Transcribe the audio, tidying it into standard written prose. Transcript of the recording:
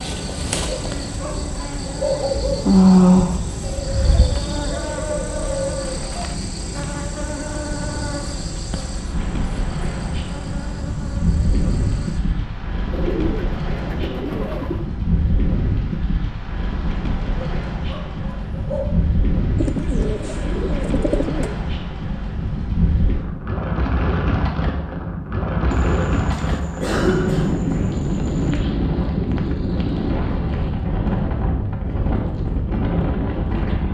(no speech)